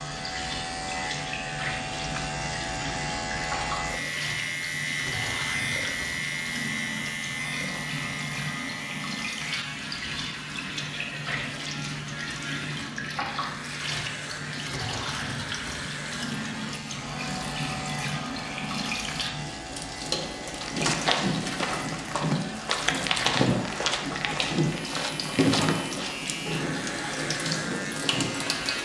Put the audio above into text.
(no speech)